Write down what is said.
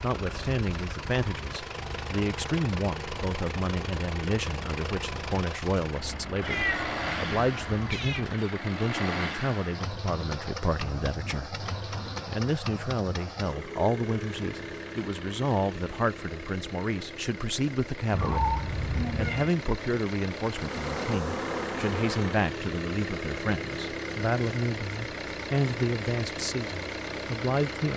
Notwithstanding these advantages, the extreme want both of money and ammunition under which the Cornish royalists labored, obliged them to enter into a convention of neutrality with the parliamentary party in Devonshire; and this neutrality held all the winter season. It was resolved that Hertford and Prince Maurice should proceed with the cavalry, and having procured a reinforcement from the king, should hasten back to the relief of their friends. The battle of Newbury and the advanced siege obliged the